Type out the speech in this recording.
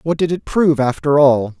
What did it prove after all?